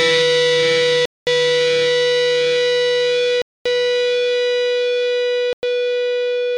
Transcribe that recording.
(no speech)